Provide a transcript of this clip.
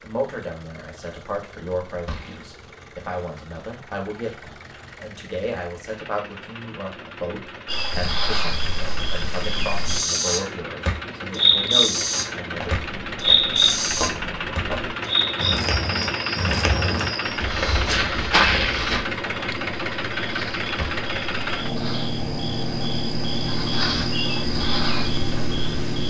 The motor down there I set apart for your private use. If I want another, I will give one. And today I will set about looking you up a boat and fishing vessel and come across in a way of yours so that you will know you and never be betrayed.